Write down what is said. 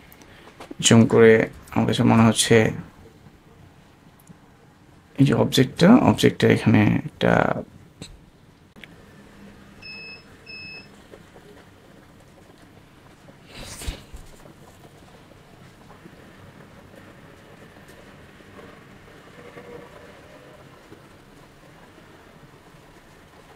zoom করে আমার কাছে মনে হচ্ছে এই যে অবজেক্টটা এখানে একটা